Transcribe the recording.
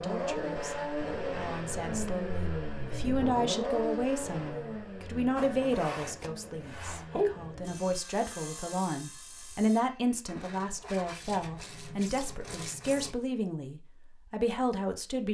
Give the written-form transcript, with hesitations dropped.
torturers. Alon said slowly. If you and I should go away somewhere, could we not evade all this ghostliness? He called in a voice dreadful with alarm. And in that instant the last veil fell, and desperately, scarce believingly, I beheld how it stood